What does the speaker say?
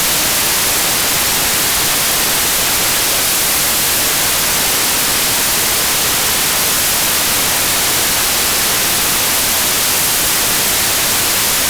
(no speech)